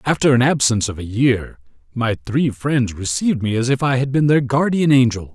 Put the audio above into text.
After an absence of a year, my 3 friends received me as if I had been their guardian angel.